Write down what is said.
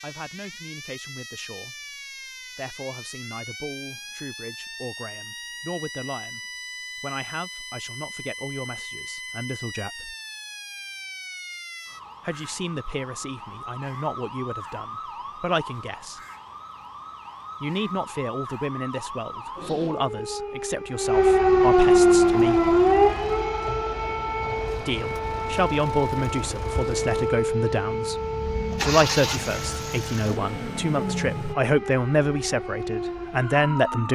I've had no communication with the shore, therefore have seen neither Ball, Troubridge, or Graham, nor with the Lion. When I have, I shall not forget all your messages, and little Jack. Had you seen the pier receive me, I know not what you would have done, but I can guess. You need not fear all the women in this world, for all others, except yourself, are pests to me. Deal. Shall be on board the Medusa before this letter go from the Downs. July 31st, 1801. 2 months trip. I hope they will never be separated, and then let them do